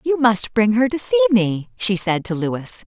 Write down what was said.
You must bring her to see me, she said to Louis.